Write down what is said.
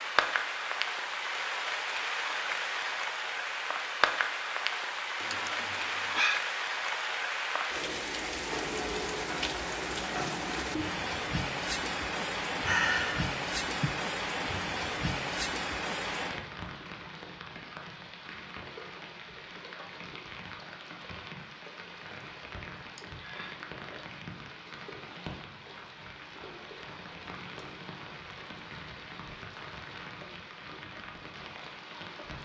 (no speech)